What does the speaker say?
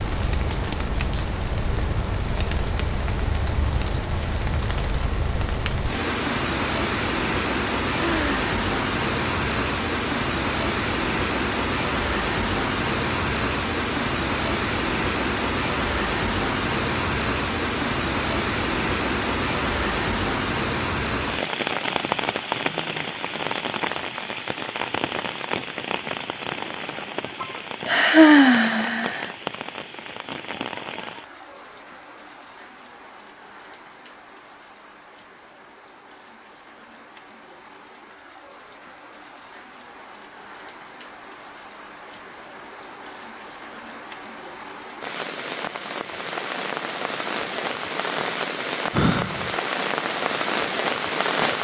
(no speech)